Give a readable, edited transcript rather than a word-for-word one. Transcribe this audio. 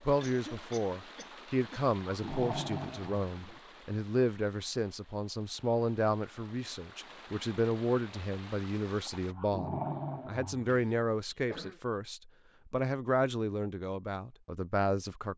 12 years before, he had come as a poor student to Rome, and had lived ever since upon some small endowment for research, which had been awarded to him by the University of Bonn. I had some very narrow escapes at first, but I have gradually learned to go about. Of the baths of